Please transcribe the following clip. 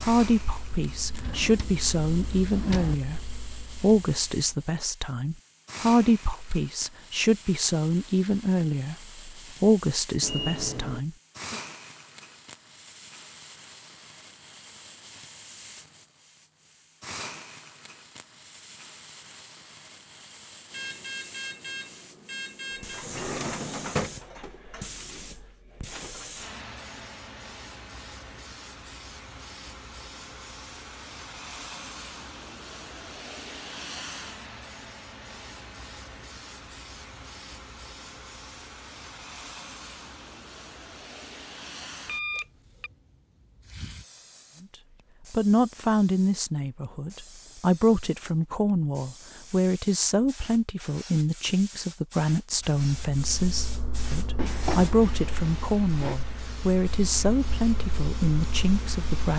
Hardy poppies should be sown even earlier. August is the best time. Hardy poppies should be sown even earlier. August is the best time. But not found in this neighbourhood. I brought it from Cornwall, where it is so plentiful in the chinks of the granite stone fences. I brought it from Cornwall, where it is so plentiful in the chinks of the granite